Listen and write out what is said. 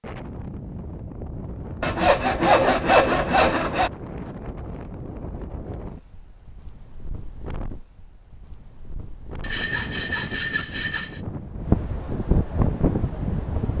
(no speech)